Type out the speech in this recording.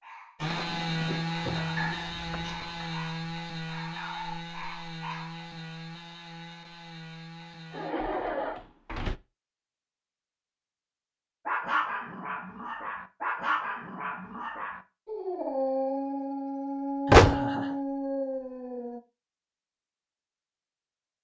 (no speech)